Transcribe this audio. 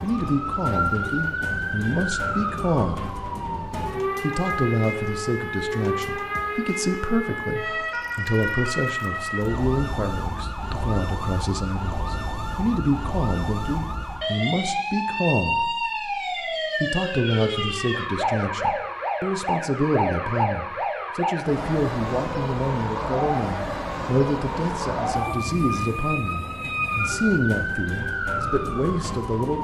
You need to be calm, Vicky. You must be calm. He talked aloud for the sake of distraction. He could see perfectly until a procession of slow-wheeling fireworks defiled across his eyebrows. You need to be calm, Vicky. You must be calm. He talked aloud for the sake of distraction. A responsibility upon him, such as they feel who walking among their fellow men know that the death sentence of disease is upon them, and seeing that fear, spit waste of the little